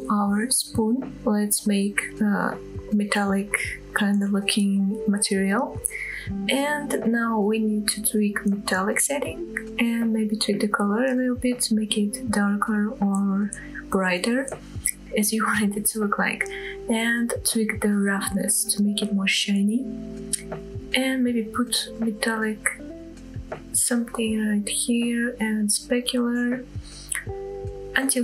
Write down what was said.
our spoon. Let's make a metallic kind of looking material. And now we need to tweak metallic setting and maybe tweak the color a little bit to make it darker or brighter as you wanted it to look like, and tweak the roughness to make it more shiny, and maybe put metallic something right here and specular until